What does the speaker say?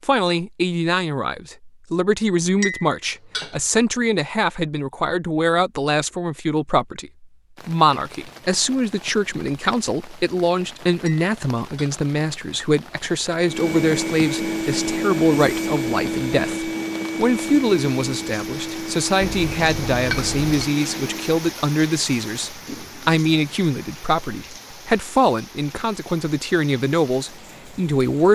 Finally, 89 arrived. Liberty resumed its march. A century and a half had been required to wear out the last form of feudal property. Monarchy. As soon as the church met in council, it launched an anathema against the masters who had exercised over their slaves this terrible right of life and death. When feudalism was established, society had to die of the same disease which killed it under the Caesars. I mean accumulated property had fallen, in consequence of the tyranny of the nobles, into a worse